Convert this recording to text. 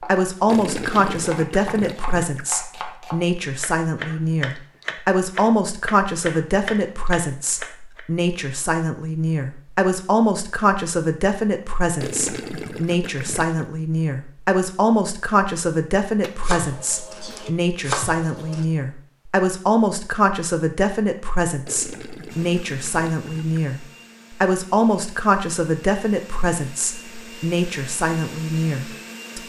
I was almost conscious of a definite presence, nature silently near. I was almost conscious of a definite presence, nature silently near. I was almost conscious of a definite presence, nature silently near. I was almost conscious of a definite presence, nature silently near. I was almost conscious of a definite presence, nature silently near. I was almost conscious of a definite presence, nature silently near.